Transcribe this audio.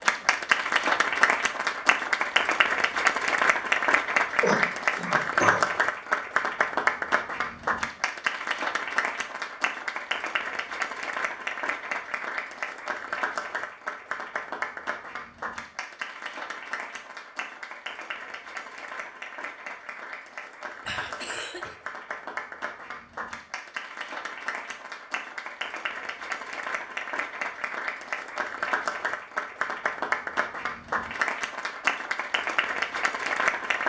(no speech)